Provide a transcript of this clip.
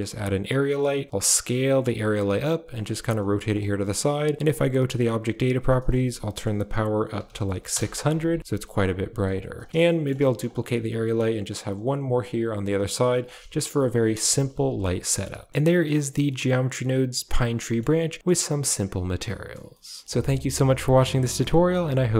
Just add an area light. I'll scale the area light up and just kind of rotate it here to the side. And if I go to the object data properties, I'll turn the power up to like 600. So it's quite a bit brighter. And maybe I'll duplicate the area light and just have one more here on the other side, just for a very simple light setup. And there is the Geometry Nodes Pine Tree branch with some simple materials. So thank you so much for watching this tutorial, and I hope